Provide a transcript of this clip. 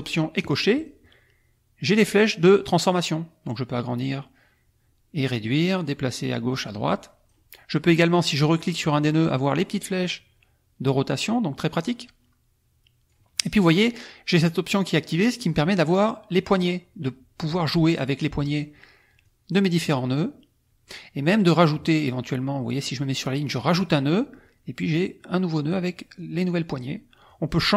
option est cochée, j'ai les flèches de transformation. Donc je peux agrandir et réduire, déplacer à gauche, à droite. Je peux également, si je reclique sur un des nœuds, avoir les petites flèches de rotation, donc très pratique. Et puis vous voyez, j'ai cette option qui est activée, ce qui me permet d'avoir les poignées, de pouvoir jouer avec les poignées de mes différents nœuds, et même de rajouter éventuellement, vous voyez, si je me mets sur la ligne, je rajoute un nœud, et puis j'ai un nouveau nœud avec les nouvelles poignées. On peut changer